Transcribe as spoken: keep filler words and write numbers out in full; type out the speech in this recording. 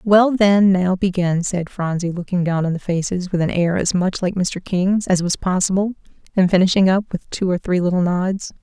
"Well, then, now begin," said Phronsie, looking down on the faces with an air as much like Mister King's as was possible, and finishing up with two or three little nods.